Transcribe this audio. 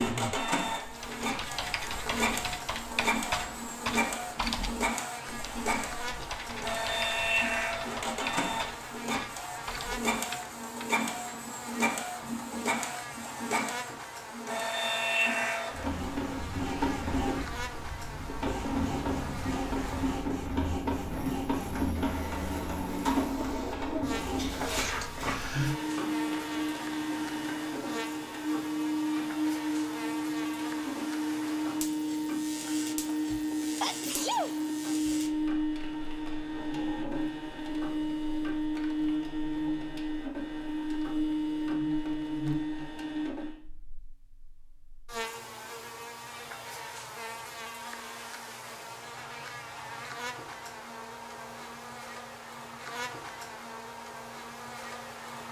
(no speech)